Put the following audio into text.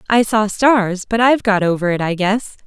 I saw stars, but I've got over it, I guess.